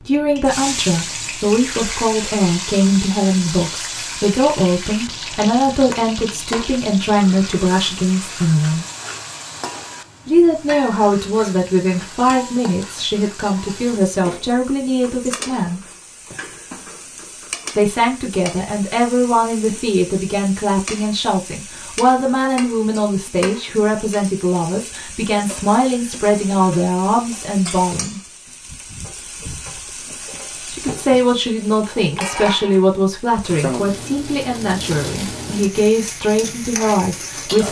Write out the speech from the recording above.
During the anthrax, a whiff of cold air came into Helen's box. The door opened, and Anatole entered, stooping and trying not to brush against anyone. She didn't know how it was that within 5 minutes she had come to feel herself terribly near to this man. They sang together, and everyone in the theatre began clapping and shouting, while the man and woman on the stage, who represented lovers, began smiling, spreading out their arms and bowing. She could say what she did not think, especially what was flattering, quite simply and naturally. He gazed straight into her eyes, with